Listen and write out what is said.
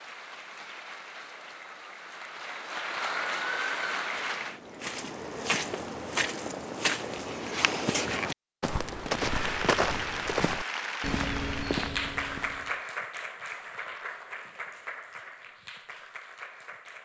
(no speech)